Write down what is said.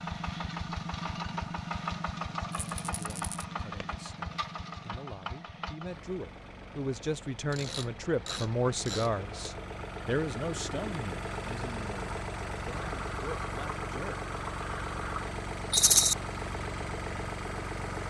In the lobby, he met Druid, who was just returning from a trip for more cigars. There is no stone here.